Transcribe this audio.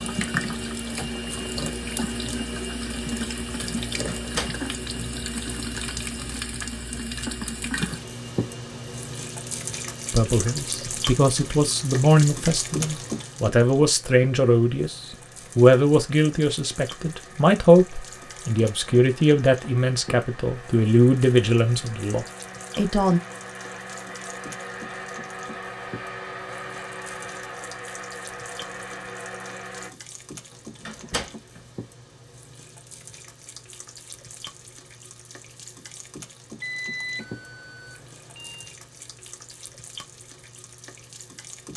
Purple Hills, because it was the morning of festival. Whatever was strange or odious, whoever was guilty or suspected, might hope, in the obscurity of that immense capital, to elude the vigilance of the law. Eitan.